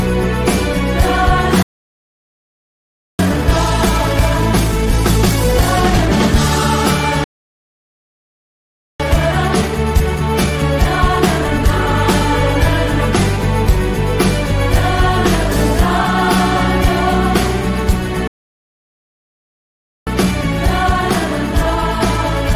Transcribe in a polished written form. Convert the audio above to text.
(no speech)